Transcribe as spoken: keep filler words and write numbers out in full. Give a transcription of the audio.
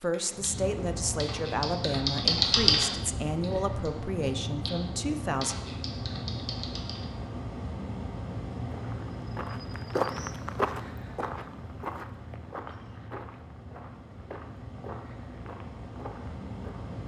First, the state legislature of Alabama increased its annual appropriation from two thousand